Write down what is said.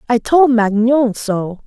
I told Magnon so.